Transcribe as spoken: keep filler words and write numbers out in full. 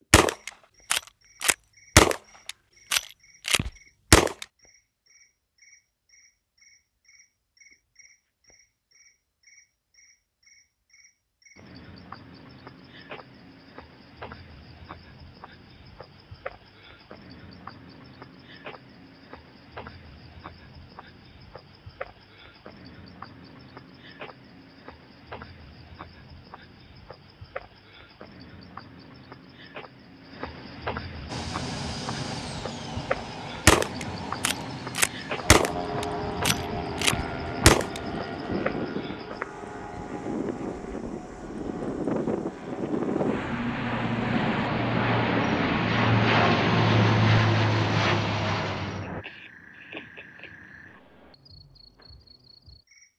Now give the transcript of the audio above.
(no speech)